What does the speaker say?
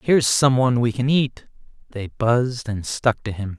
Here's someone we can eat. They buzzed and stuck to him.